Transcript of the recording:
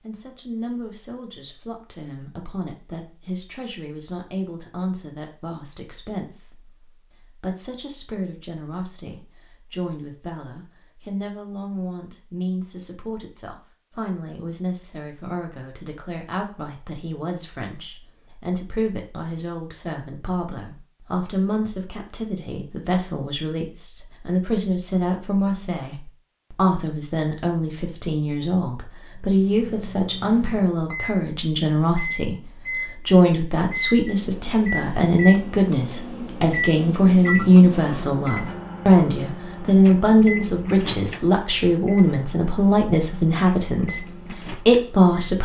and such a number of soldiers flocked to him upon it that his treasury was not able to answer that vast expense. But such a spirit of generosity, joined with valour, can never long want means to support itself. Finally, it was necessary for Arago to declare outright that he was French, and to prove it by his old servant Pablo. After months of captivity, the vessel was released, and the prisoners set out for Marseille. Arthur was then only 15 years old, but a youth of such unparalleled courage and generosity, joined with that sweetness of temper and innate goodness, as gained for him universal love, grandeur, that an abundance of riches, luxury of ornaments, and a politeness of inhabitants, it far surpassed